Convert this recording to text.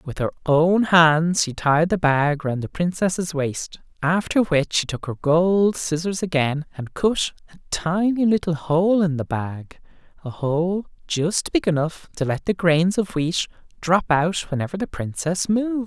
With her own hands, she tied the bag round the princess's waist, after which she took her gold scissors again and cut a tiny little hole in the bag, a hole just big enough to let the grains of wheat drop out whenever the princess moved.